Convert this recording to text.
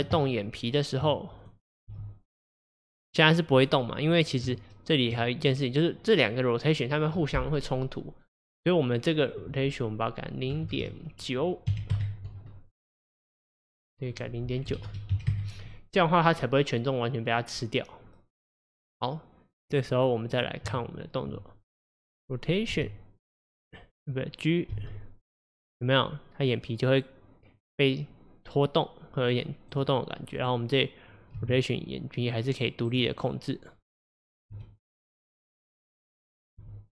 动眼皮的时候，现在是不会动嘛？因为其实这里还有一件事情，就是这2个 rotation 它们互相会冲突，所以我们这个 rotation 我们把它改 0.9， 可以改 0.9， 这样的话它才不会权重完全被它吃掉。好，这时候我们再来看我们的动作 ，rotation， 对不对 ？G 有没有？它眼皮就会被拖动，会有点拖动的感觉。然后我们这 rotation 眼皮还是可以独立的控制。